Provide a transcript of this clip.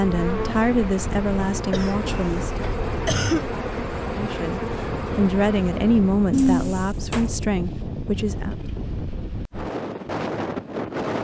Brandon, tired of this everlasting watchfulness and dreading at any moment that lapse from strength which is